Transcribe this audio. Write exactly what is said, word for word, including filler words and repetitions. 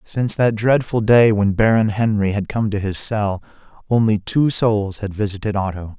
Since that dreadful day when Baron Henry had come to his cell, only two souls had visited Otto.